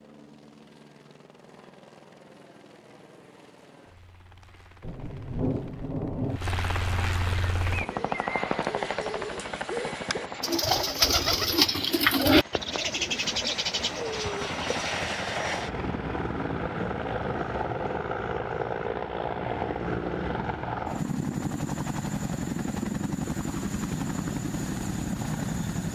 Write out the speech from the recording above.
(no speech)